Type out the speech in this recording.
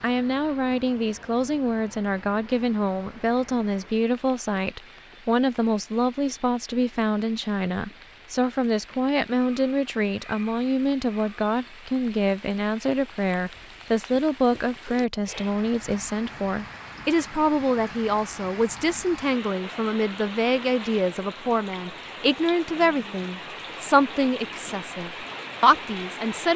I am now writing these closing words in our God-given home, built on this beautiful site, one of the most lovely spots to be found in China. So from this quiet mountain retreat, a monument of what God can give in answer to prayer, this little book of prayer testimonies is sent forth. It is probable that he also was disentangling from amid the vague ideas of a poor man, ignorant of everything, something excessive. Bought these and set